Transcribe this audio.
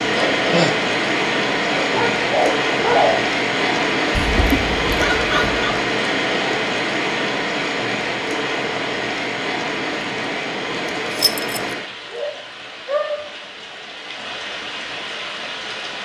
(no speech)